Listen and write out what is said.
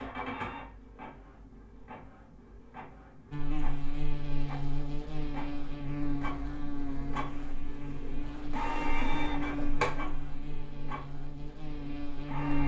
(no speech)